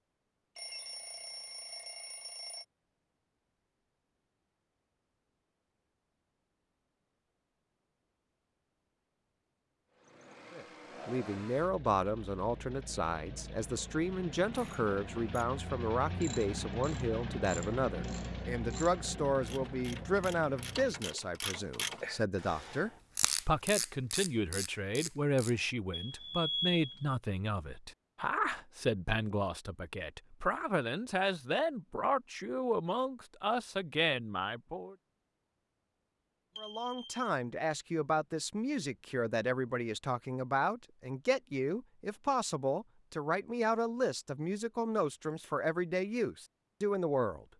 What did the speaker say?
Leaving narrow bottoms on alternate sides as the stream in gentle curves rebounds from the rocky base of one hill to that of another. And the drugstores will be driven out of business, I presume, said the doctor. Paquette continued her trade wherever she went, but made nothing of it. "Ha!" said Pangloss to Paquette. "Providence has then brought you amongst us again, my poor..." For a long time to ask you about this music cure that everybody is talking about, and get you, if possible, to write me out a list of musical nostrums for everyday use. Do in the world.